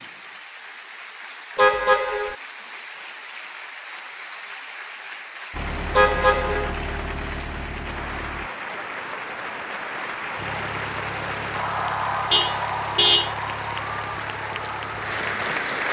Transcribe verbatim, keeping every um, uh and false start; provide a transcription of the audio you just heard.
(no speech)